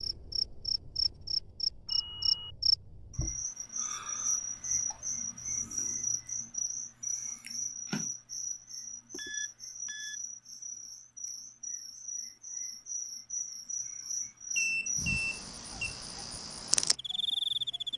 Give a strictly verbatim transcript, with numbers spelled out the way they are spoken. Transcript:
(no speech)